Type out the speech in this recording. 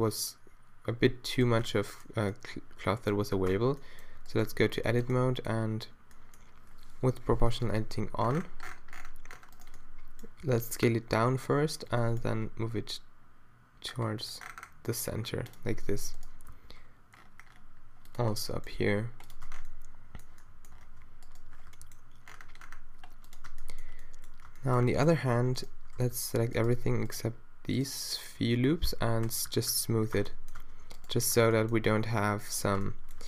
was a bit too much of cloth that was available. So let's go to edit mode, and with proportional editing on, let's scale it down first and then move it towards the center like this. Also up here. Now on the other hand, let's select everything except these few loops and just smooth it, just so that we don't have some